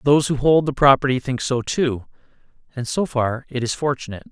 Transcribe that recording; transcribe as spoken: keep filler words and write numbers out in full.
Those who hold the property think so too, and so far it is fortunate.